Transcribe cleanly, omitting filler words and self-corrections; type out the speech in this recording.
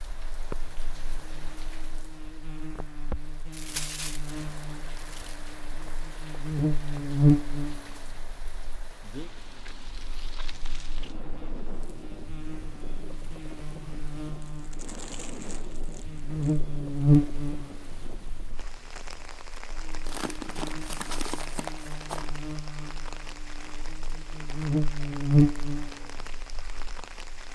(no speech)